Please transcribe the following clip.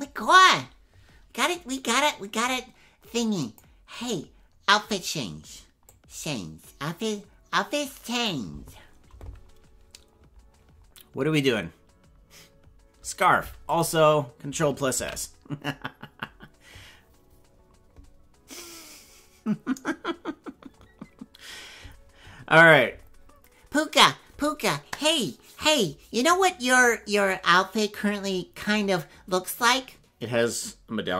Like what? We got it thingy. Hey, outfit change. Outfit change. What are we doing? Scarf. Also, Control plus S. Alright. Puka, hey, you know what your outfit currently kind of looks like? It has a medallion.